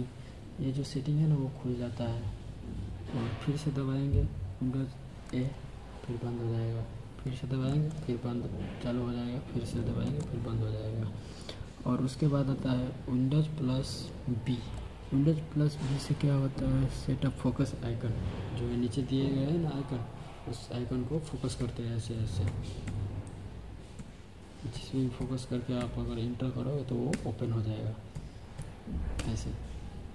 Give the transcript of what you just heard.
ये जो सेटिंग है ना वो खुल जाता है। तो फिर से दबाएंगे विंडोज़ ए, फिर बंद हो जाएगा, फिर से दबाएंगे फिर बंद चालू हो जाएगा, फिर से दबाएंगे फिर बंद हो जाएगा। और उसके बाद आता है Windows plus B. Windows plus B से क्या होता है, सेटअप फोकस आइकन जो है नीचे दिए गए हैं ना आइकन, उस आइकन को फोकस करते हैं ऐसे ऐसे, जिसमें फोकस करके आप अगर इंटर करोगे तो वो ओपन हो जाएगा ऐसे।